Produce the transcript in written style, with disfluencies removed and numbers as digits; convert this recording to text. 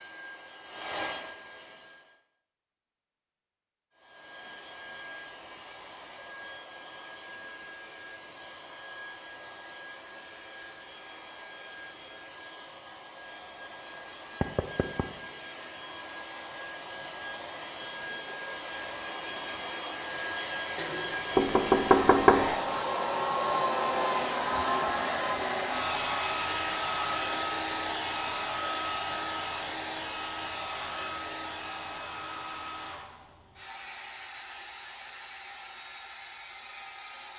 (no speech)